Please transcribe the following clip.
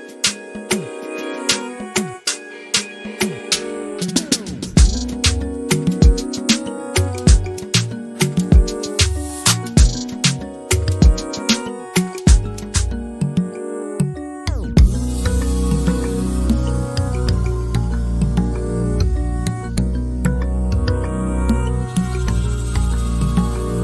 (no speech)